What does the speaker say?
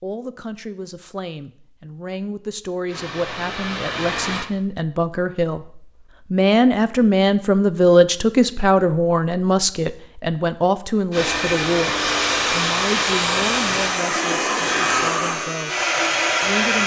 All the country was aflame and rang with the stories of what happened at Lexington and Bunker Hill. Man after man from the village took his powder horn and musket and went off to enlist for the war. And Molly grew more and more restless as she saw them go.